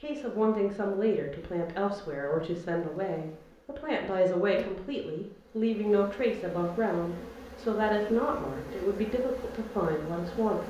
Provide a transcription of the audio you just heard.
case of wanting some later to plant elsewhere or to send away, the plant dies away completely, leaving no trace above ground, so that if not marked, it would be difficult to find what is wanted.